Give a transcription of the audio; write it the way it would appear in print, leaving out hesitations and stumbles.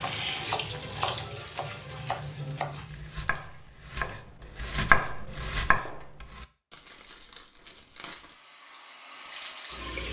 (no speech)